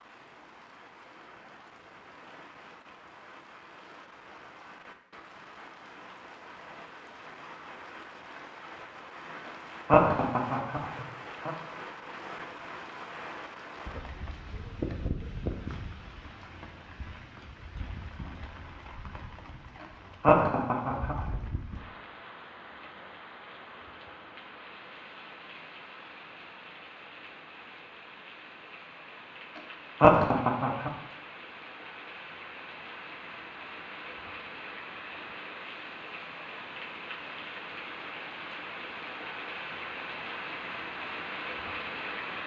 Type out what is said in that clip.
(no speech)